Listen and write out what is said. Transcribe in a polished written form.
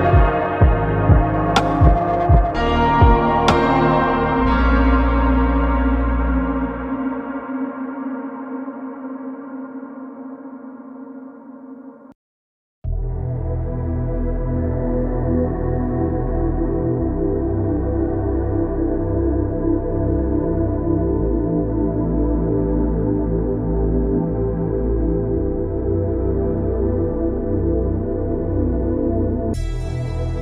(no speech)